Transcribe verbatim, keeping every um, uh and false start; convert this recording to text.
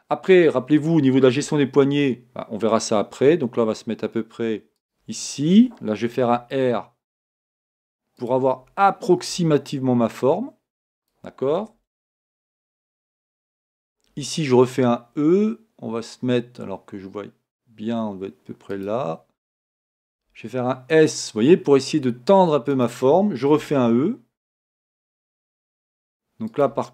Après, rappelez-vous, au niveau de la gestion des poignées, bah, on verra ça après. Donc là, on va se mettre à peu près ici. Là, je vais faire un R pour avoir approximativement ma forme. D'accord? Ici, je refais un E. On va se mettre, alors que je vois bien, on doit être à peu près là. Je vais faire un S, vous voyez, pour essayer de tendre un peu ma forme. Je refais un E. Donc là, par